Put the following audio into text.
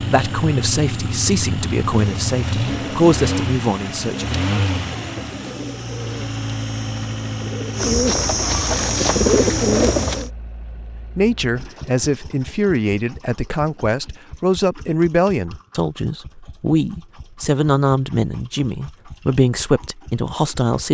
That coin of safety, ceasing to be a coin of safety, caused us to move on in search of Takagi. Nature, as if infuriated at the conquest, rose up in rebellion. Soldiers, we, 7 unarmed men and Jimmy, were being swept into a hostile city.